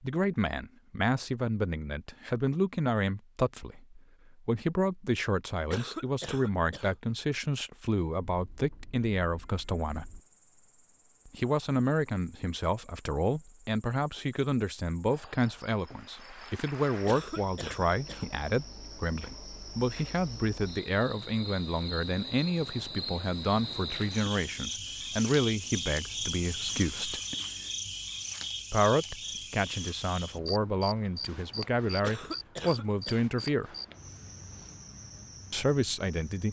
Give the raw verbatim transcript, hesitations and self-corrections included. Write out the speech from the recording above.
The great man, massive and benignant, had been looking at him thoughtfully. When he broke the short silence, it was to remark that concessions flew about thick in the air of Costaguana. He was an American himself, after all, and perhaps he could understand both kinds of eloquence. If it were worth while to try, he added, grimly. But he had breathed the air of England longer than any of his people had done for three generations, and really he begged to be excused. Parrot, catching the sound of a word belonging to his vocabulary, was moved to interfere. Service identity